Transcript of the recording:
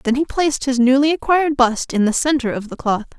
Then he placed his newly acquired bust in the center of the cloth.